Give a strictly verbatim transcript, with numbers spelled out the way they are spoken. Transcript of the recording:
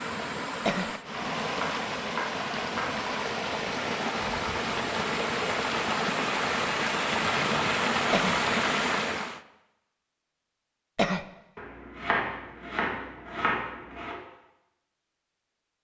(no speech)